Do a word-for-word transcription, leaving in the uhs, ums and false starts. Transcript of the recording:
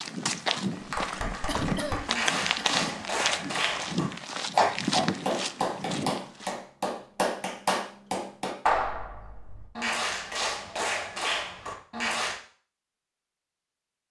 (no speech)